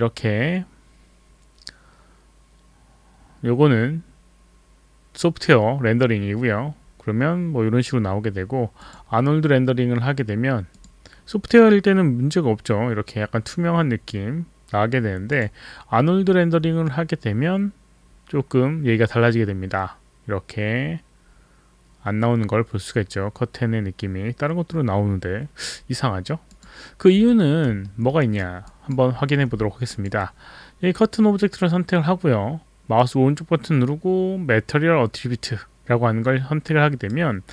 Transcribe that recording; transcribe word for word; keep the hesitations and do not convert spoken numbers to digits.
이렇게 요거는 소프트웨어 렌더링이고요. 그러면 뭐 이런 식으로 나오게 되고, 아놀드 렌더링을 하게 되면 소프트웨어일 때는 문제가 없죠. 이렇게 약간 투명한 느낌 나게 되는데, 아놀드 렌더링을 하게 되면 조금 얘기가 달라지게 됩니다. 이렇게 안 나오는 걸 볼 수가 있죠. 커튼의 느낌이 다른 것들은 나오는데 이상하죠. 그 이유는 뭐가 있냐 한번 확인해 보도록 하겠습니다. 이 커튼 오브젝트를 선택을 하고요, 마우스 오른쪽 버튼 누르고 매터리얼 어트리뷰트 라고 하는 걸 선택을 하게 되면